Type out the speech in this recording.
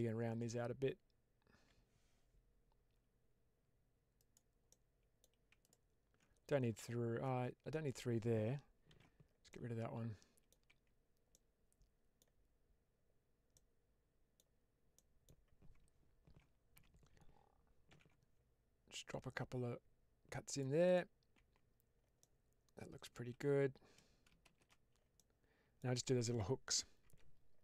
You can round these out a bit. Don't need through. I don't need 3 there. Let's get rid of that one. Just drop a couple of cuts in there. That looks pretty good. Now just do those little hooks.